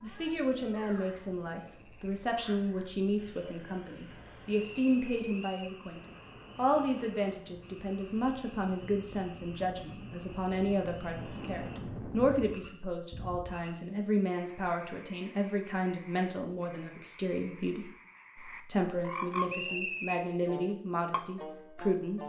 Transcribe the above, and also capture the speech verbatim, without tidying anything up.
The figure which a man makes in life, the reception which he meets with in company, the esteem paid him by his acquaintance, all these advantages depend as much upon his good sense and judgment as upon any other part of his character. Nor could it be supposed at all times in every man's power to attain every kind of mental more than of exterior beauty. Temperance, magnificence, magnanimity, modesty, prudence,